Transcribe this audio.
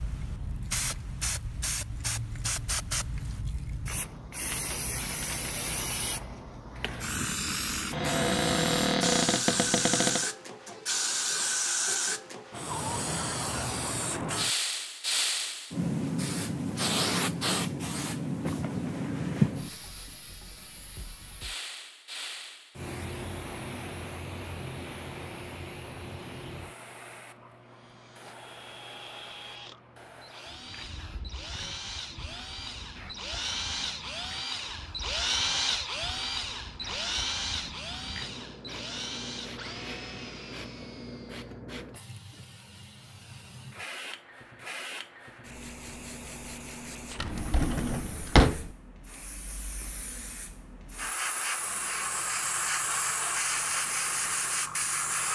(no speech)